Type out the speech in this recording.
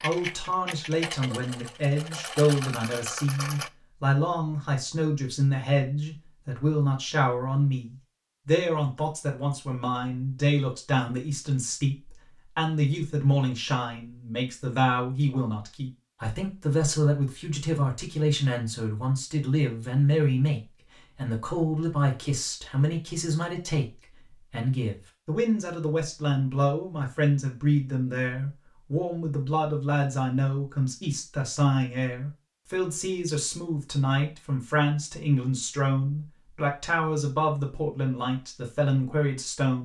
Old tarnished late on Wendlick edge, golden on our sea, lie long high snowdrifts in the hedge that will not shower on me. There on thoughts that once were mine, day looks down the eastern steep, and the youth at morning shine makes the vow he will not keep. I think the vessel that with fugitive articulation answered once did live and merry make, and the cold lip I kissed, how many kisses might it take and give? The winds out of the west land blow, my friends have breathed them there, warm with the blood of lads I know comes east their sighing air. Filled seas are smooth tonight from France to England strown, black towers above the Portland light, the felon quarried stone.